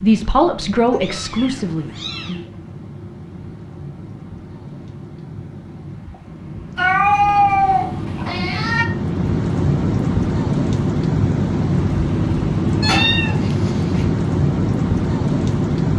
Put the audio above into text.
These polyps grow exclusively.